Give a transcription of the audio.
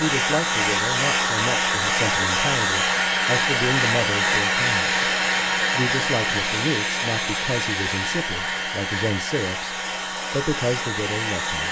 She disliked the widow not so much for her sentimentality as for being the mother of 4 child. We disliked Mr. Weeks not because he was insipid, like his own syrups, but because the widow loved him.